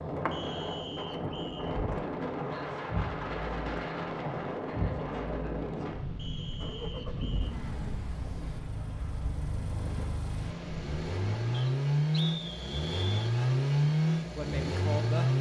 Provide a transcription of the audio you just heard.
When maybe called the